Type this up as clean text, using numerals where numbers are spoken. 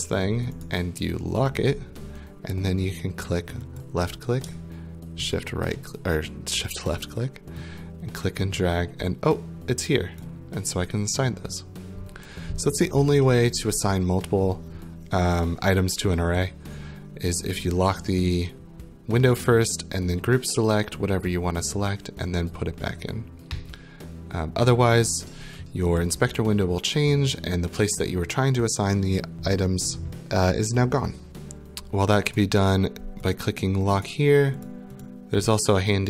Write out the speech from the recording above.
thing and you lock it, and then you can click left click, shift left click, and click and drag, and oh, it's here. And so I can assign those. So that's the only way to assign multiple items to an array, is if you lock the window first and then group select whatever you want to select and then put it back in. Otherwise, your inspector window will change and the place that you were trying to assign the items is now gone. Well, that can be done by clicking lock here. There's also a handy